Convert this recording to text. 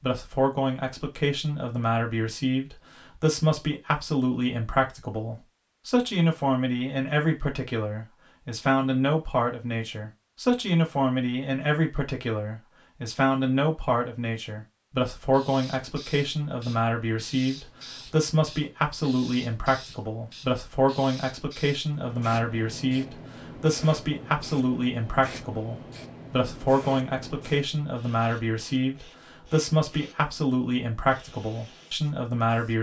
the foregoing explication of the matter be received, this must be absolutely impracticable. Such uniformity in every particular is found in no part of nature. Such uniformity in every particular is found in no part of nature. But if the foregoing explication of the matter be received, this must be absolutely impracticable. But if the foregoing explication of the matter be received, this must be absolutely impracticable. But if the foregoing explication of the matter be received, this must be absolutely impracticable. Of the matter be